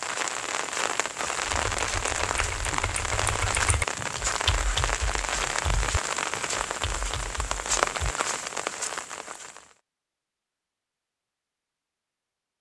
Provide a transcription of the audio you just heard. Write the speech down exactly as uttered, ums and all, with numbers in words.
(no speech)